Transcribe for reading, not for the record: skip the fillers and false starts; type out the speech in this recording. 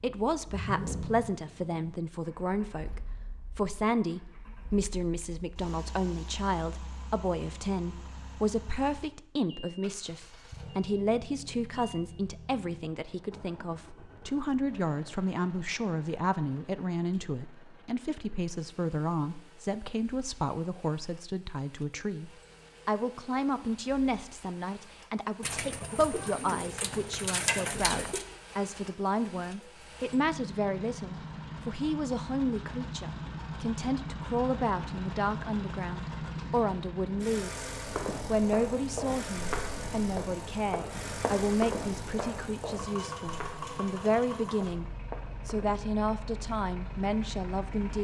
It was perhaps pleasanter for them than for the grown folk, for Sandy, Mr. and Mrs. MacDonald's only child, a boy of 10, was a perfect imp of mischief, and he led his 2 cousins into everything that he could think of. 200 yards from the embouchure of the avenue it ran into it, and 50 paces further on, Zeb came to a spot where the horse had stood tied to a tree. "I will climb up into your nest some night, and I will take both your eyes, of which you are so proud." As for the blind worm, it mattered very little, for he was a homely creature, content to crawl about in the dark underground, or under wooden leaves, where nobody saw him and nobody cared. I will make these pretty creatures useful from the very beginning, so that in after time men shall love them dearly.